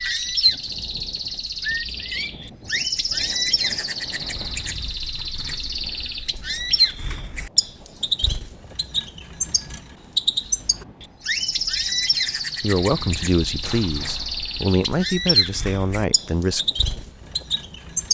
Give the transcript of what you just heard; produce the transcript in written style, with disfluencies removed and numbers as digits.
You are welcome to do as you please, only it might be better to stay all night than risk